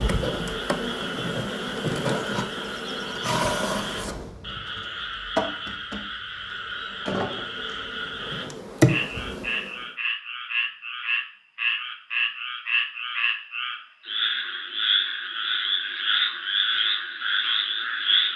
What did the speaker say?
(no speech)